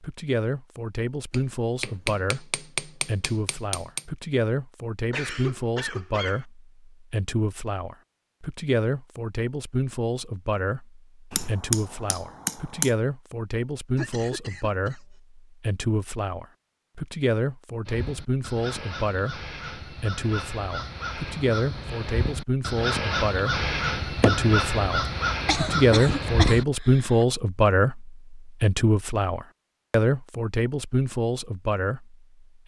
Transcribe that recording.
Put together 4 tablespoonfuls of butter and 2 of flour. Put together 4 tablespoonfuls of butter and 2 of flour. Put together 4 tablespoonfuls of butter and 2 of flour. Put together 4 tablespoonfuls of butter and 2 of flour. Put together 4 tablespoonfuls of butter and 2 of flour. Put together 4 tablespoonfuls of butter and 2 of flour. Put together 4 tablespoonfuls of butter and 2 of flour. Together 4 tablespoonfuls of butter